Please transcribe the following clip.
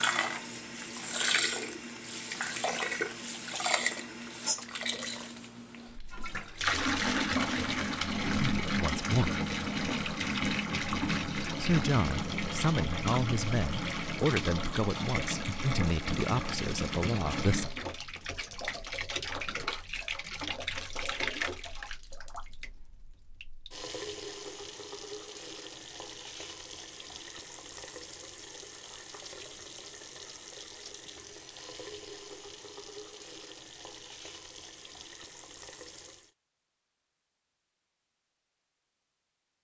Once more. Sir John, summoning all his men, ordered them to go at once and intimate to the officers of the law this.